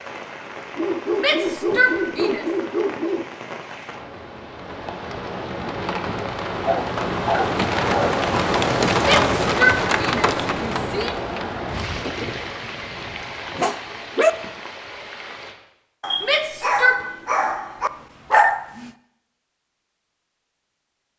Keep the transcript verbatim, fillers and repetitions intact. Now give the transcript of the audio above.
Mister Penis! Mister Penis, you see? Mister